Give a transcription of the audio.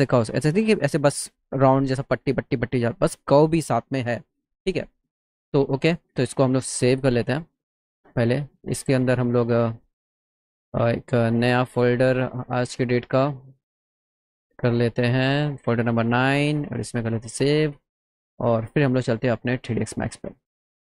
Curve, ऐसे नहीं कि ऐसे बस राउंड जैसा पट्टी पट्टी पट्टी जा, बस कर्व भी साथ में है, ठीक है। तो ओके, तो इसको हम लोग सेव कर लेते हैं। पहले इसके अंदर हम लोग एक नया फोल्डर आज के डेट का कर लेते हैं, फोल्डर नंबर 9, और इसमें कर लेते हैं सेव, और फिर हम लोग चलते हैं अपने 3ds Max पे।